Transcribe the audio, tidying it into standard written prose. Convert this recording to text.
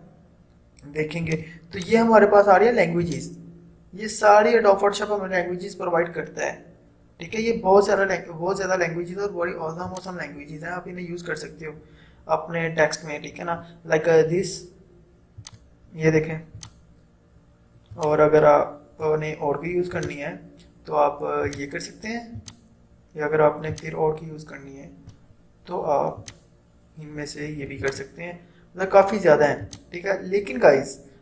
देखेंगे तो ये हमारे पास आ रही है लैंग्वेजेस। ये सारी एडोब फोटोशॉप हमें लैंग्वेजेस प्रोवाइड करता है, ठीक है। ये बहुत ज़्यादा लैंग्वेजेस और बड़ी ऑसम लैंग्वेजेस हैं, आप इन्हें यूज़ कर सकते हो अपने टेक्स्ट में, ठीक है ना। लाइक दिस, ये देखें। और अगर आपने और भी यूज़ करनी है तो आप ये कर सकते हैं, या अगर आपने फिर और की यूज़ करनी है तो आप इनमें से ये भी कर सकते हैं। मतलब काफ़ी ज़्यादा हैं, ठीक है। लेकिन गाइस